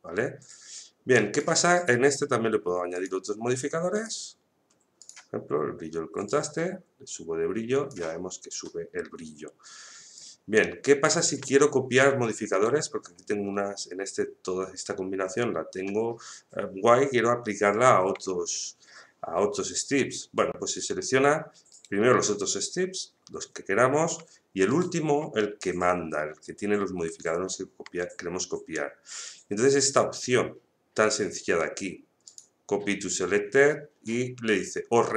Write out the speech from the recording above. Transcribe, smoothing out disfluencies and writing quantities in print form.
¿vale? Bien, ¿qué pasa? En este también le puedo añadir otros modificadores. Por ejemplo, el brillo, el contraste, le subo de brillo, ya vemos que sube el brillo. Bien, ¿qué pasa si quiero copiar modificadores? Porque aquí tengo toda esta combinación la tengo guay, quiero aplicarla a otros strips. Bueno, pues se selecciona primero los otros strips, los que queramos, y el último, el que manda, el que tiene los modificadores que queremos copiar. Entonces esta opción tan sencilla de aquí, Copy to Selected, y le dice,